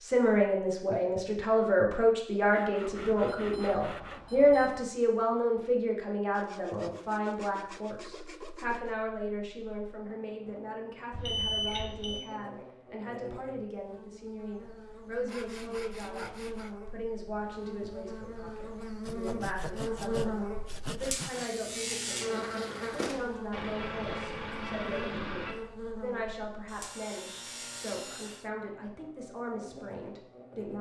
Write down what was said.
Simmering in this way, Mr. Tulliver approached the yard gates of Dorlcote Mill, near enough to see a well-known figure coming out of them on a fine black horse. Half an hour later, she learned from her maid that Madame Catherine had arrived in the cab and had departed again with the Signorina. Rosemary slowly got up, putting his watch into his waistcoat pocket. He went laughing and suddenly. But this time I don't think it's so bad. Putting on to that low horse, said Lady Dick. Then I shall perhaps manage. So, confounded, I think this arm is sprained.